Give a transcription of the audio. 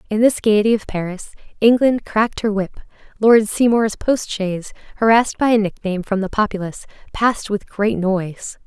In this gaiety of Paris, England cracked her whip. Lord Seymour's postchaise, harassed by a nickname from the populace, passed with great noise.